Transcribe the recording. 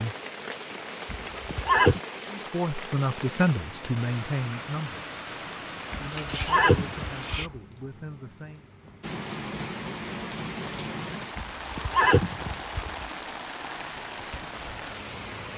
Fourths enough descendants to maintain its number. And over time, it has doubled within the same.